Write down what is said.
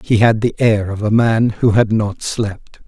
He had the air of a man who had not slept.